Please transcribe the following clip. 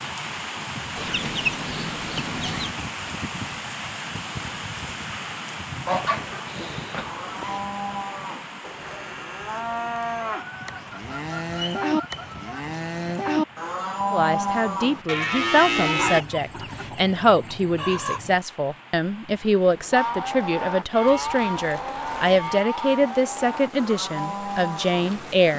Realized how deeply he felt on the subject, and hoped he would be successful. If he will accept the tribute of a total stranger, I have dedicated this second edition of Jane Eyre.